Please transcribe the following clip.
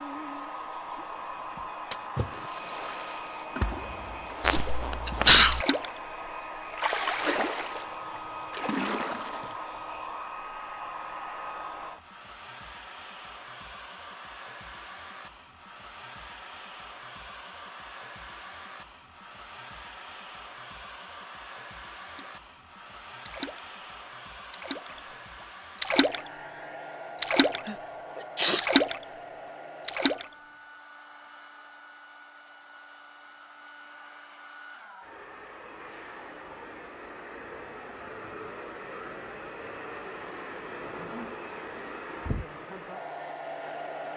(no speech)